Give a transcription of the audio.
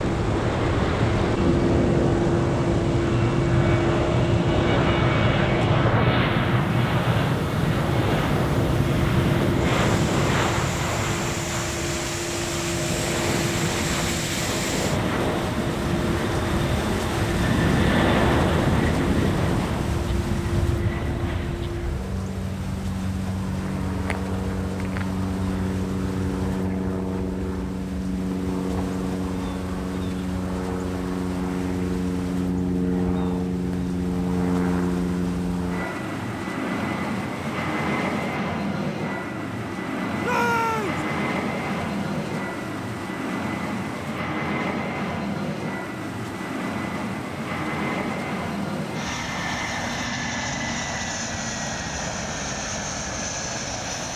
(no speech)